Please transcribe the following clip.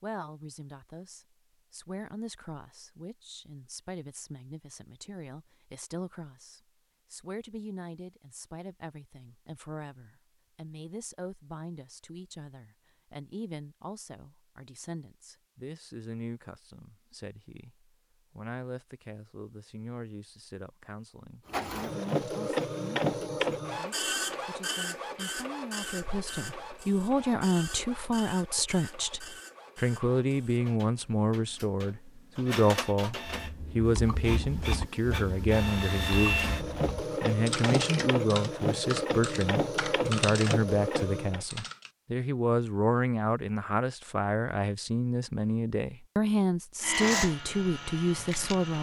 "Well," resumed Athos, "swear on this cross, which, in spite of its magnificent material, is still a cross. Swear to be united in spite of everything and forever. And may this oath bind us to each other, and even, also, our descendants." "This is a new custom," said he. "When I left the castle, the signor used to sit up counseling." "Which is that, in firing off your pistol, you hold your arm too far outstretched." Tranquility being once more restored to Udolpho, he was impatient to secure her again under his roof, and had commissioned Ugo to assist Bertrand in guarding her back to the castle. There he was, roaring out in the hottest fire I have seen this many a day. "Your hands still be too weak to use this sword while